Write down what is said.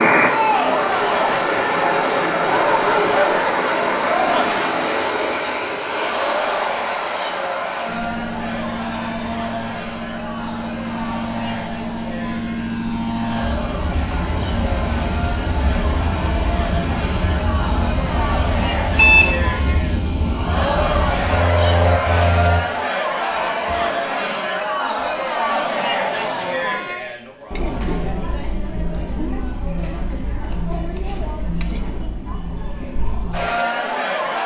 (no speech)